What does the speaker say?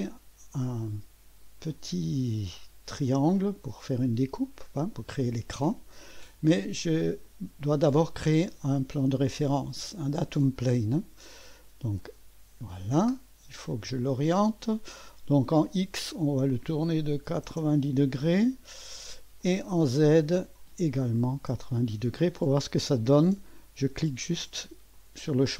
un petit triangle pour faire une découpe, hein, pour créer l'écran, mais je dois d'abord créer un plan de référence, un datum plane. Donc voilà, il faut que je l'oriente. Donc en X, on va le tourner de 90 degrés et en Z également 90 degrés pour voir ce que ça donne. Je clique juste sur le